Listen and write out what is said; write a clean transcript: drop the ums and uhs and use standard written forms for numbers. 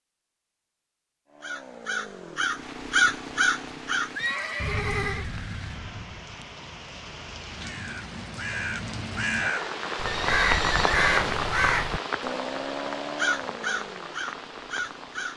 (no speech)